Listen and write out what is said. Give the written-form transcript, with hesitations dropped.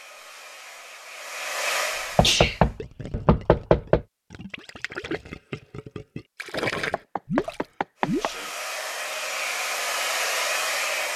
(no speech)